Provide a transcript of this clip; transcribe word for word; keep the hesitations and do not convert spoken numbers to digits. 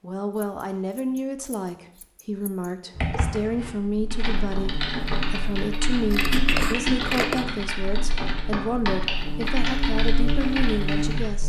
"Well, well, I never knew its like," he remarked, staring from me to the body, and from it to me. Grizzly caught back those words, and wondered if they had had a deeper meaning than she guessed.